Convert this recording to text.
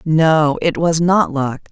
No, it was not luck.